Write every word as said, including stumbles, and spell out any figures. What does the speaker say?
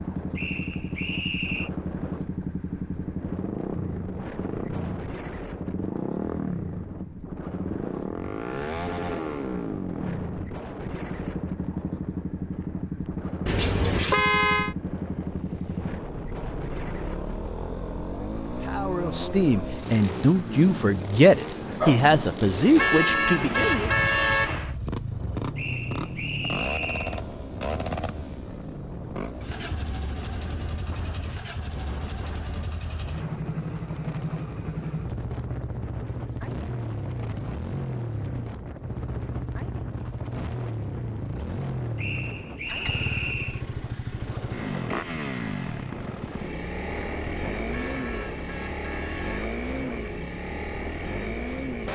Power of steam, and don't you forget it. He has a physique which, to begin with,